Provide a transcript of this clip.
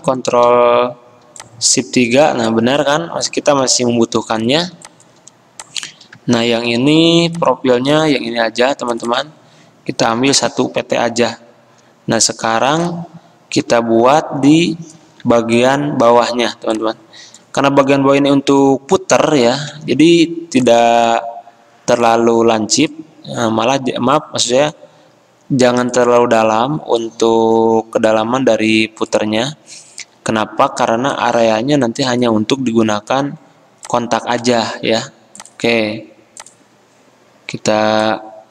Ctrl Shift 3. Nah, benar kan? Kita masih membutuhkannya. Nah, yang ini profilnya yang ini aja, teman-teman. Kita ambil satu PT aja. Nah, sekarang kita buat di bagian bawahnya, teman-teman. Karena bagian bawah ini untuk puter ya, jadi tidak terlalu lancip. Nah, maaf, maksud saya jangan terlalu dalam untuk kedalaman dari puternya. Kenapa? Karena areanya nanti hanya untuk digunakan kontak aja ya. Oke, kita